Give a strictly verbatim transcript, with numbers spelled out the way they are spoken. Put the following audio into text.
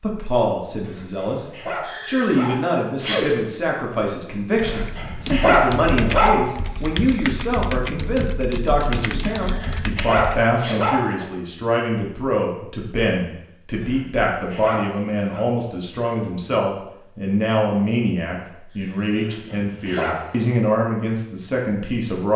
"But, Paul," said Missus Ellis, "surely you would not have Mister Bivins sacrifice his convictions simply for money and praise, when you yourself are convinced that his doctrines are sound." He fought fast and furiously, striving to throw, to bend, to beat back the body of a man almost as strong as himself, and now a maniac in rage and fear. Raising an arm against the second piece of rock